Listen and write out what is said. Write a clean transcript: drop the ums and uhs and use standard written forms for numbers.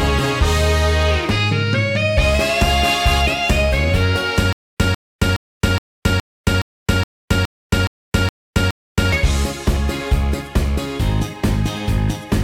(no speech)